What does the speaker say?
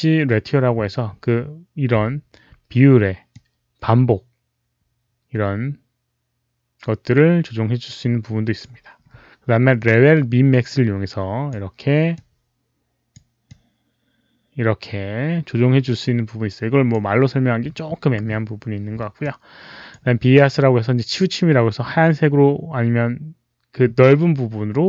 레티오라고 해서 이런 비율의 반복 이런 것들을 조정해 줄 수 있는 부분도 있습니다. 그 다음에 레벨 민맥스를 이용해서 이렇게 조정해 줄 수 있는 부분이 있어요. 이걸 뭐 말로 설명하기 조금 애매한 부분이 있는 것 같고요. 그다음 비아스라고 해서 이제 치우침이라고 해서 하얀색으로 아니면 그 넓은 부분으로